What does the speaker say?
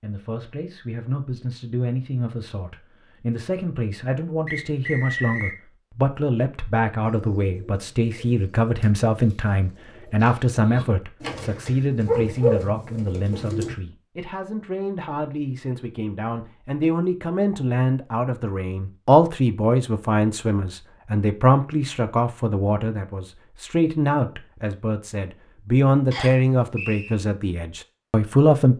In the first place, we have no business to do anything of the sort. In the second place, I don't want to stay here much longer. Butler leapt back out of the way, but Stacy recovered himself in time, and after some effort, succeeded in placing the rock in the limbs of the tree. It hasn't rained hardly since we came down, and they only come in to land out of the rain. All three boys were fine swimmers, and they promptly struck off for the water that was straightened out, as Bert said, beyond the tearing of the breakers at the edge. Full of